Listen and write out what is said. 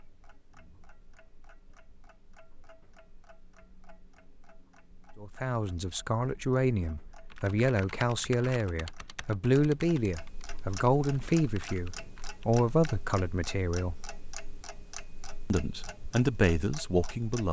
or thousands of scarlet geranium, of yellow calceolaria, of blue lobelia, of golden feverfew, or of other coloured material. And the bathers walking below